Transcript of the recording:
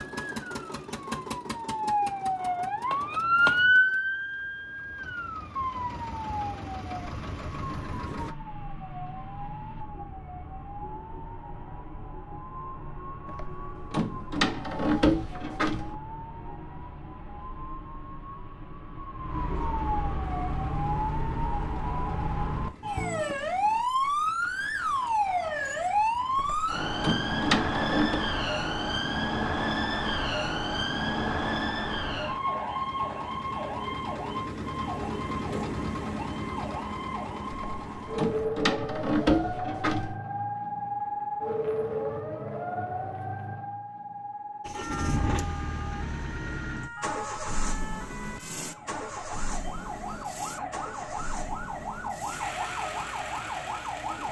(no speech)